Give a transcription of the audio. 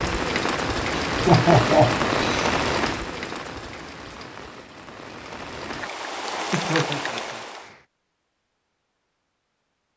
(no speech)